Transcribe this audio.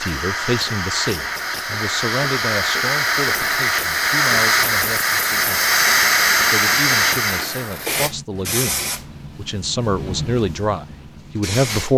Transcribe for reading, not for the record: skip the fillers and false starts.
theater facing the sea and was surrounded by a strong fortification 2.5 miles in circumference, so that even should an assailant cross the lagoon, which in summer was nearly dry, he would have before